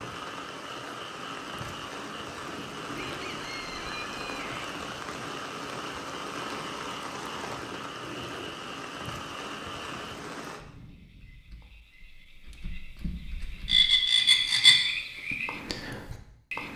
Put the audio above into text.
(no speech)